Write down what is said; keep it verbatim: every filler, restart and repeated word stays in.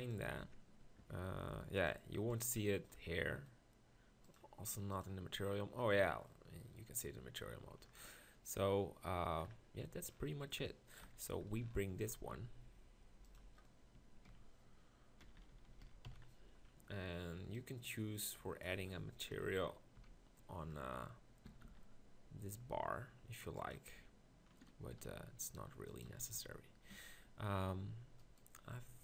that. Uh, yeah, you won't see it here. Also not in the material. Oh yeah, you can see it in material mode. So uh, yeah, that's pretty much it. So we bring this one, and you can choose for adding a material on uh, this bar if you like, but uh, it's not really necessary. Um, I